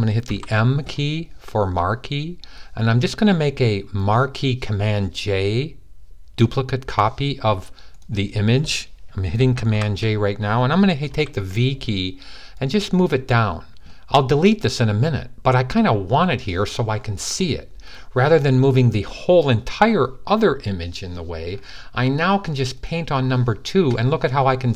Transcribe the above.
I'm going to hit the M key for marquee, and I'm just going to make a marquee Command J duplicate copy of the image. I'm hitting Command J right now, and I'm going to take the V key and just move it down. I'll delete this in a minute, but I kind of want it here so I can see it. Rather than moving the whole entire other image in the way, I now can just paint on number 2 and look at how I can